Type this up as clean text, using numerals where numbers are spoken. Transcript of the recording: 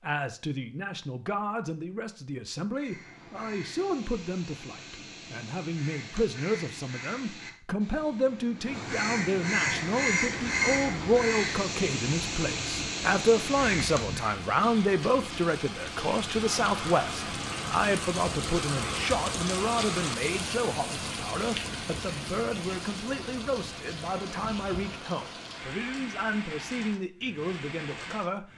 As to the National Guards and the rest of the assembly, I soon put them to flight, and having made prisoners of some of them, compelled them to take down their national and put the old royal cockade in its place. After flying several times round, they both directed their course to the southwest. I had forgot to put in any shot when the rod had been made so hot with powder that the birds were completely roasted by the time I reached home. Provisions, and perceiving the eagles begin to recover,